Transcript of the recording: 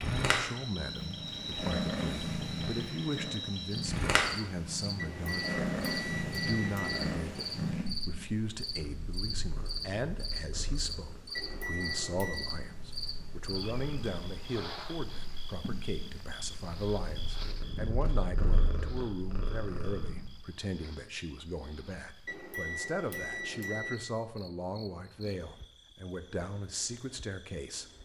I am sure, madam, replied the Queen, but if you wish to convince me you have some regard for her, do not beg it. Refuse to aid Bellissima. And as he spoke, the Queen saw the lions, which were running down the hill toward them. Proper cake to pacify the lions, and one night went into her room very early, pretending that she was going to bed. But instead of that, she wrapped herself in a long white veil and went down a secret staircase